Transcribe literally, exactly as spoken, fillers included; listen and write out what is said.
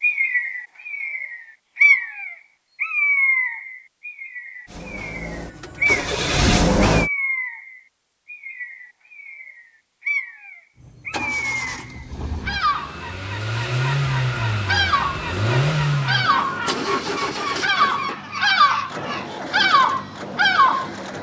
(no speech)